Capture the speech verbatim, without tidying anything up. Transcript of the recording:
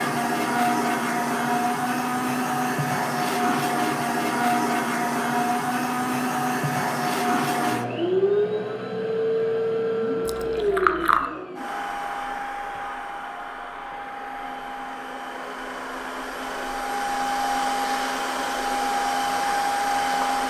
(no speech)